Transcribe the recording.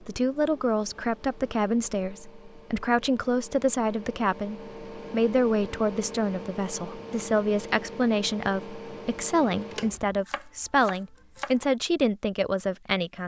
The two little girls crept up the cabin stairs, and crouching close to the side of the cabin, made their way toward the stern of the vessel. To Sylvia's explanation of excelling instead of spelling, and said she didn't think it was of any consequence.